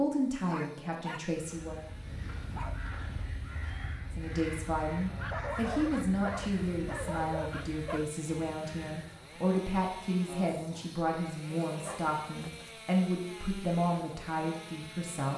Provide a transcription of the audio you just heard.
Old and tired Captain Tracy was in the day's fighting, but he was not too weary to smile at the dear faces around him, or to pat Kitty's head when she brought his warm stockings and would put them on the tired feet herself.